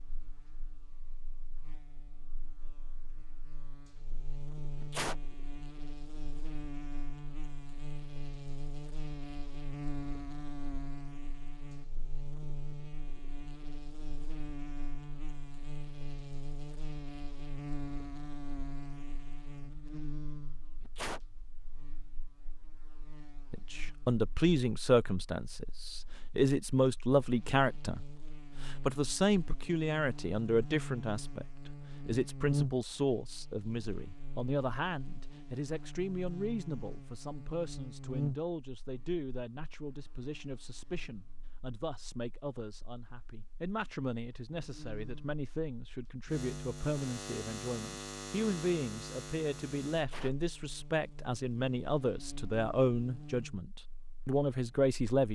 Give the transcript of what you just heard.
Under pleasing circumstances, is its most lovely character, but the same peculiarity under a different aspect is its principal source of misery. On the other hand, it is extremely unreasonable for some persons to indulge as they do their natural disposition of suspicion, and thus make others unhappy. In matrimony it is necessary that many things should contribute to a permanency of enjoyment. Human beings appear to be left in this respect, as in many others, to their own judgment. One of His Grace's levies